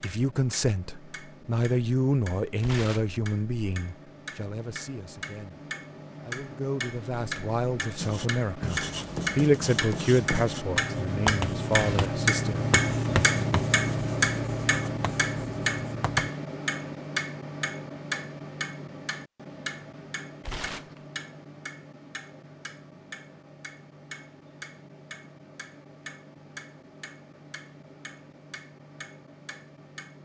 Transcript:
If you consent, neither you nor any other human being shall ever see us again. I will go to the vast wilds of South America. Felix had procured passports in the name of his father and sister.